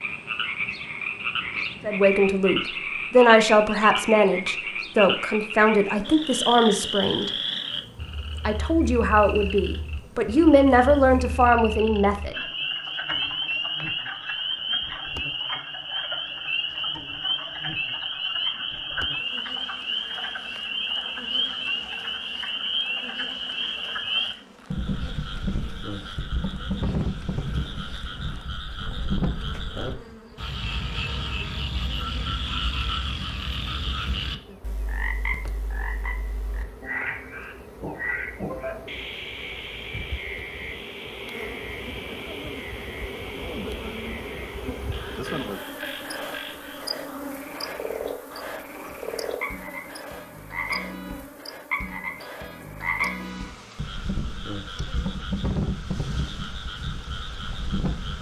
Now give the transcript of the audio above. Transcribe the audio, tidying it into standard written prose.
said Wakem to Luke. Then I shall perhaps manage. Though, confound it, I think this arm is sprained. I told you how it would be, but you men never learn to farm with any method.